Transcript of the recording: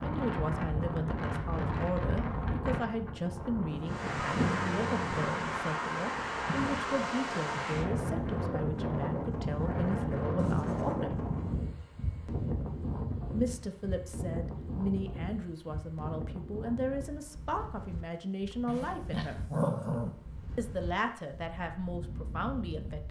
I knew it was I live under this house order because I had just been reading the liver circular, in which were detailed the various symptoms by which a man could tell when his liver was out of order. Mr. Phillips said Minnie Andrews was a model pupil, and there isn't a spark of imagination or life in her. It's the latter that have most profoundly affected